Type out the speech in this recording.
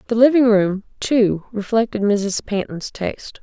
The living room, too, reflected Mrs. Panton's taste.